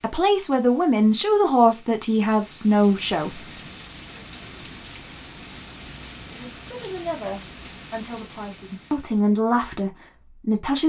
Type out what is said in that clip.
a place where the women show the horse that he has no show. As good as another until the price is shouting and laughter. Natasha